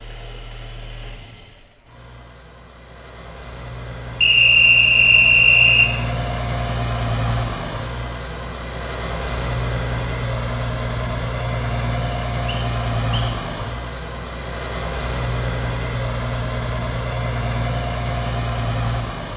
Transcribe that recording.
(no speech)